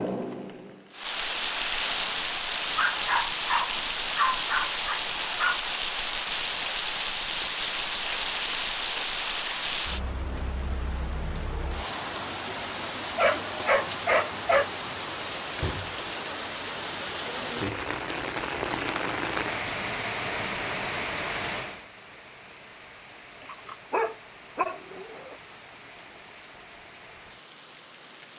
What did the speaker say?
(no speech)